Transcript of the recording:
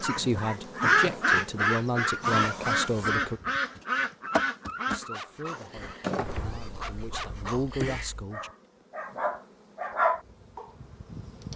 critics who had objected to the romantic glamour cast over the couple still further horrified the manner in which that vulgar rascal